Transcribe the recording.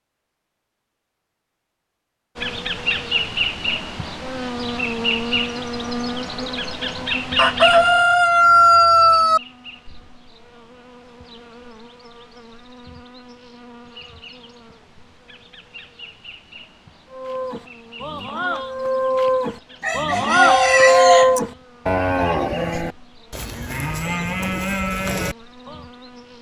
(no speech)